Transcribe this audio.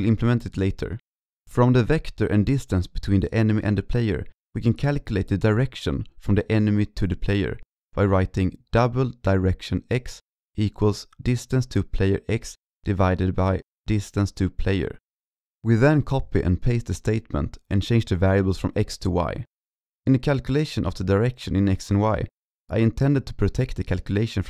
We'll implement it later. From the vector and distance between the enemy and the player, we can calculate the direction from the enemy to the player by writing double direction x equals distance to player x divided by distance to player. We then copy and paste the statement and change the variables from x to y. In the calculation of the direction in x and y, I intended to protect the calculation from